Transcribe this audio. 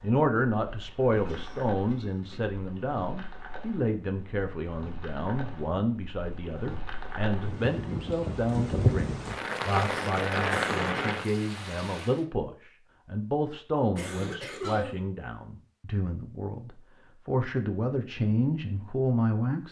In order not to spoil the stones in setting them down, he laid them carefully on the ground, one beside the other, and bent himself down to drink. But by an accident he gave them a little push, and both stones went splashing down. Do in the world, for should the weather change and cool my wax,